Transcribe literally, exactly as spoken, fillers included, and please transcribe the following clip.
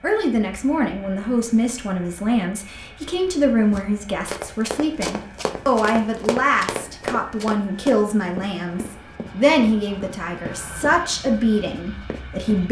Early the next morning, when the host missed one of his lambs, he came to the room where his guests were sleeping. "Oh, I have at last caught the one who kills my lambs." Then he gave the tiger such a beating that he